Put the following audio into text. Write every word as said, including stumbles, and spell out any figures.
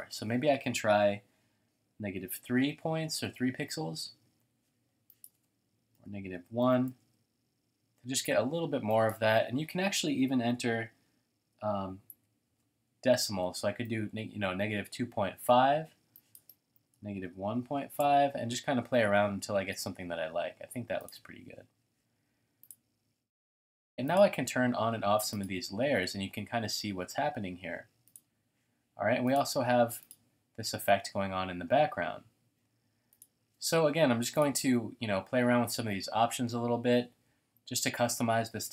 So maybe I can try negative three points or three pixels, or negative one, to just get a little bit more of that. And you can actually even enter um, decimal. So I could do you know negative two point five, negative one point five, and just kind of play around until I get something that I like. I think that looks pretty good. And now I can turn on and off some of these layers, and you can kind of see what's happening here. All right, and we also have this effect going on in the background. So again, I'm just going to you know play around with some of these options a little bit, just to customize this